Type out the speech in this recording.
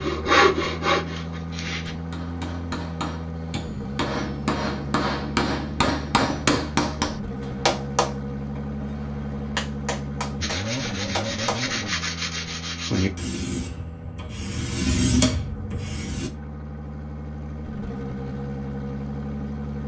(no speech)